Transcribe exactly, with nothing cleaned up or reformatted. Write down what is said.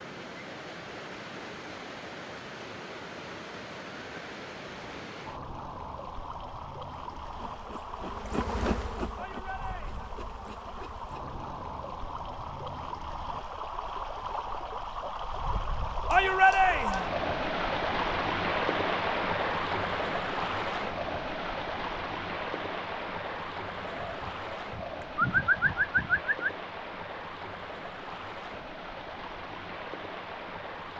Are you ready?